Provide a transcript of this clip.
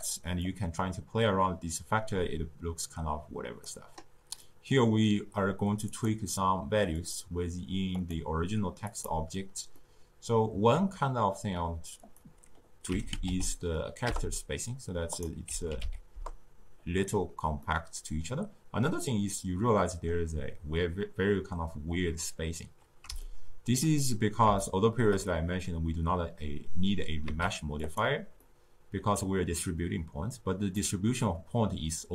effects, and you can try to play around this factor. It looks kind of whatever stuff. Here we are going to tweak some values within the original text object. So one kind of thing I want to tweak is the character spacing, so that it's a little compact to each other. Another thing is you realize there is a very kind of weird spacing. This is because, although previously I mentioned we do not need a remesh modifier because we're distributing points, but the distribution of point is